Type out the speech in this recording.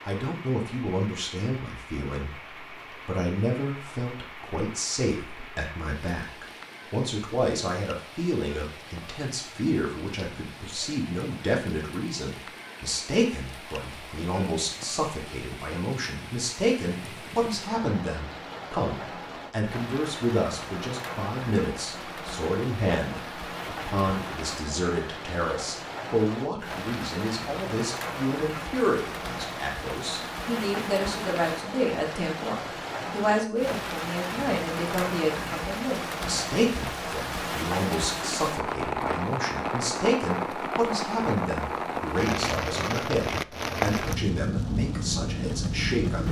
I don't know if you will understand my feeling, but I never felt quite safe at my back. Once or twice I had a feeling of intense fear for which I could perceive no definite reason. Mistaken? Well, being almost suffocated by emotion. Mistaken? What has happened then? Come and converse with us for just 5 minutes, sword in hand, upon this deserted terrace. For what reason is all this human fury, asked Athos? He believed there should arrive today at 10 o'clock. He was waiting for me at 9 and did not dare to come alone. Mistaken? Being almost suffocated by emotion. Mistaken? What has happened then? He raised his eyes on the head, and touching them make such heads shake under